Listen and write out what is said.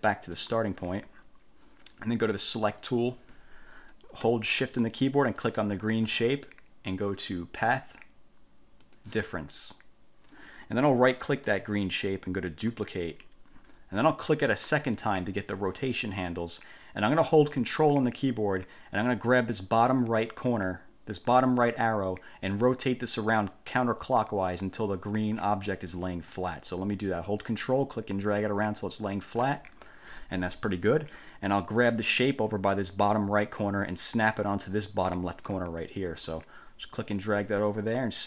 back to the starting point, and then go to the select tool, hold shift in the keyboard and click on the green shape and go to path, difference. And then I'll right click that green shape and go to duplicate. And then I'll click it a second time to get the rotation handles. And I'm going to hold control on the keyboard and I'm going to grab this bottom right corner, this bottom right arrow, and rotate this around counterclockwise until the green object is laying flat. So let me do that. Hold control, click and drag it around so it's laying flat. And that's pretty good. And I'll grab the shape over by this bottom right corner and snap it onto this bottom left corner right here. So just click and drag that over there and